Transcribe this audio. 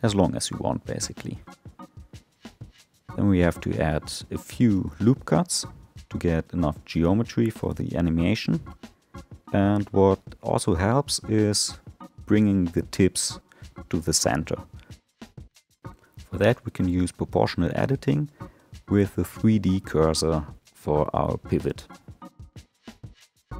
as long as you want, basically. Then we have to add a few loop cuts to get enough geometry for the animation. And what also helps is bringing the tips to the center. For that we can use proportional editing with the 3D cursor for our pivot.